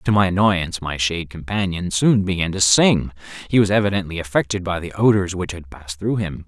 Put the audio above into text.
To my annoyance, my shade companion soon began to sing. He was evidently affected by the odors which had passed through him.